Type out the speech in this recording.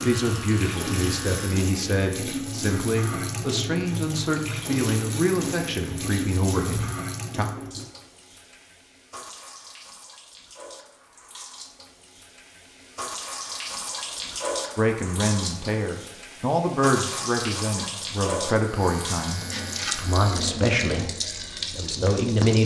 These are beautiful to me, Stephanie, he said, simply, a strange, uncertain feeling of real affection creeping over him. Break and rend and tear, and all the birds represented were of a predatory kind. Mine especially. There was no ignominy